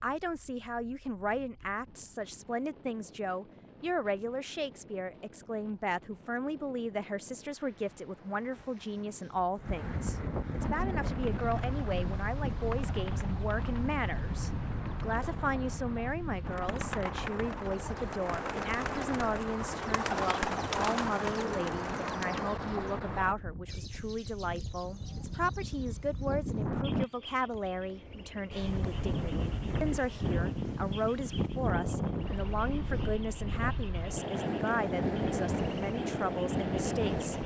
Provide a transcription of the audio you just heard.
I don't see how you can write and act such splendid things, Jo. You're a regular Shakespeare," exclaimed Beth, who firmly believed that her sisters were gifted with wonderful genius in all things. "It's bad enough to be a girl anyway when I like boys' games and work and manners." "Glad to find you so merry, my girls," said a cheery voice at the door, and Athens and the audience turned to welcome a tall, motherly lady, and I hope you look about her, which was truly delightful. "It's proper to use good words and improve your vocabulary," returned Amy with dignity. "Friends are here, our road is before us, and the longing for goodness and happiness is the guide that leads us through many troubles and mistakes.